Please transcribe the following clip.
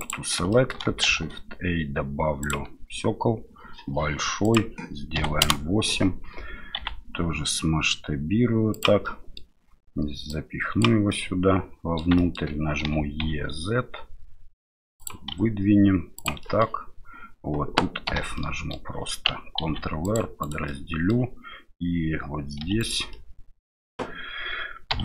Selected, Shift-A, добавлю circle большой, сделаем 8. Тоже смасштабирую так. Запихну его сюда вовнутрь, нажму EZ, выдвинем вот так. Вот тут F нажму просто, Ctrl-R, подразделю и вот здесь